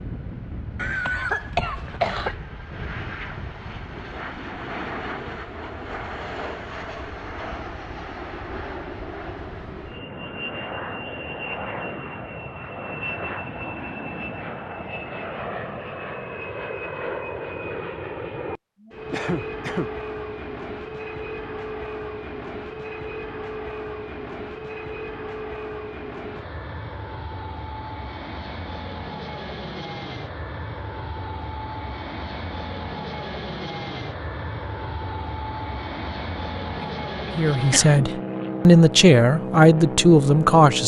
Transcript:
Here, he said, and in the chair eyed the two of them cautiously.